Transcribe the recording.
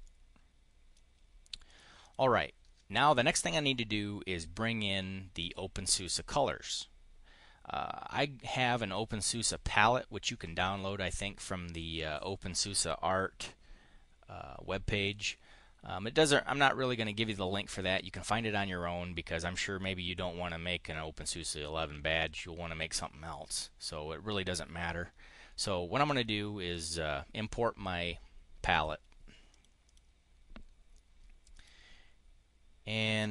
Alright, now the next thing I need to do is bring in the OpenSUSE colors. I have an OpenSUSE palette which you can download, I think, from the OpenSUSE Art webpage. I'm not really going to give you the link for that. You can find it on your own, because I'm sure maybe you don't want to make an OpenSUSE 11 badge. You'll want to make something else. So it really doesn't matter. So what I'm going to do is import my palette. And